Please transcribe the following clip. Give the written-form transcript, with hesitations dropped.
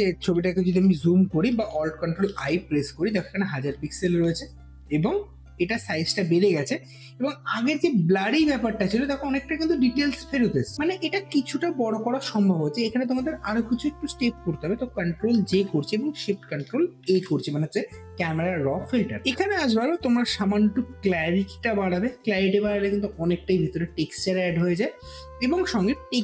এই ছবিটাকে যদি আমি জুম করি বা অল্ট কন্ট্রোল আই প্রেস করি, দেখো এখানে 1000 পিক্সেল রয়েছে এবং এটা সাইজটা বেড়ে গেছে এবং আগের যে ব্লারি ব্যাপারটা ছিল দেখো অনেকটা কিন্তু ডিটেলস ফেরত এসেছে, মানে এটা কিছুটা বড় করা সম্ভব হচ্ছে। এখানে তোমাদের আরো কিছু একটু স্টেপ করতে হবে, তো কন্ট্রোল জে করছি এবং শিফট কন্ট্রোল এ করছি, মানে হচ্ছে ক্যামেরার র ফিল্টার। এখানে আসবারও তোমরা সামান্য একটু ক্ল্যারিটিটা বাড়াবে, ক্ল্যারিটি বাড়ালে কিন্তু অনেকটাই ভিতরে টেক্সচার অ্যাড হয়ে যায় এবং সঙ্গে